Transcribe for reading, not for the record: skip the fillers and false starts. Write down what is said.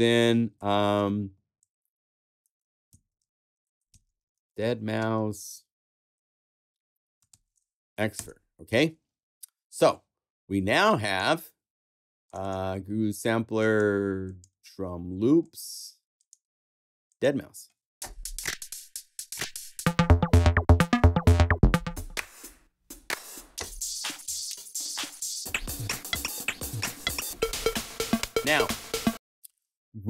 Then dead mouse Xfer. Okay, so we now have GUI sampler drum loops dead mouse. Now,